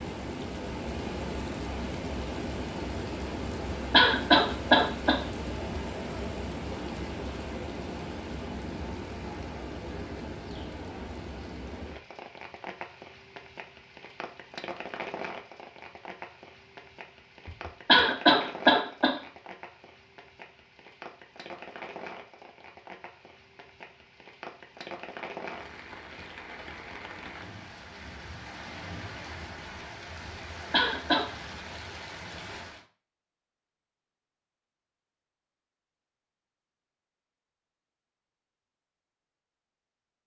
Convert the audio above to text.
(no speech)